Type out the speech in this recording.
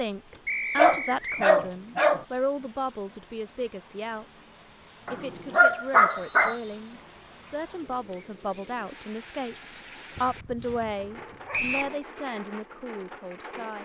Think, out of that cauldron, where all the bubbles would be as big as the Alps, if it could get room for its boiling, certain bubbles have bubbled out and escaped, up and away, and there they stand in the cool, cold sky.